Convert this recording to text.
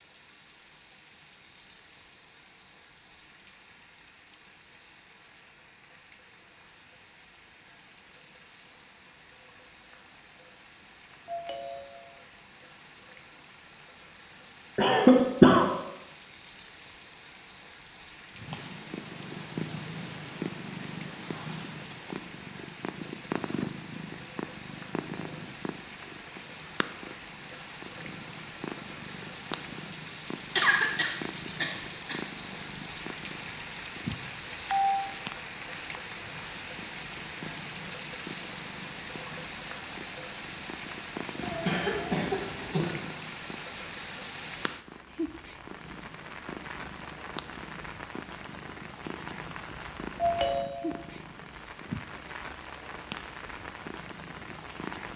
(no speech)